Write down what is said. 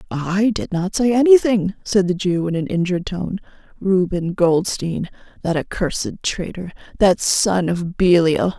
"I did not say anything," said the Jew in an injured tone. "Reuben Goldstein, that accursed traitor, that son of Belial,